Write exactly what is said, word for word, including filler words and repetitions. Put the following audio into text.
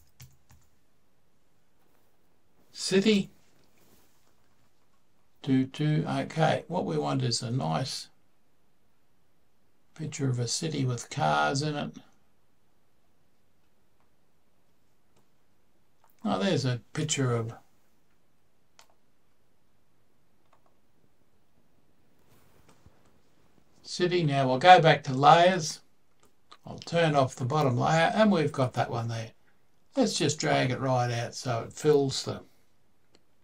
City. Do, do. Okay, what we want is a nice picture of a city with cars in it. Oh, there's a picture of city. Now we'll go back to layers. I'll turn off the bottom layer and we've got that one there. Let's just drag it right out so it fills the